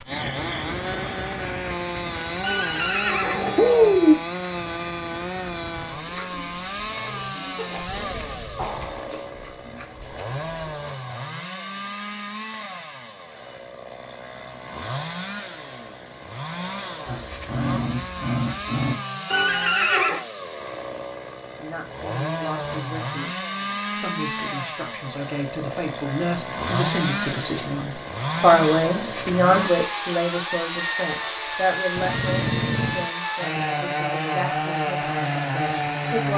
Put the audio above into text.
I gave to the faithful nurse and descended to the city line. Far away, beyond which lay the shores of France, that relentless